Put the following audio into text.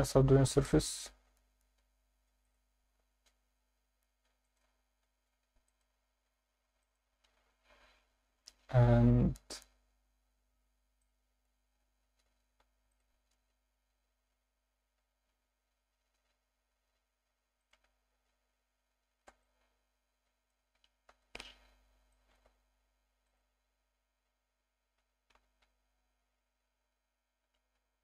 subdomain surface. And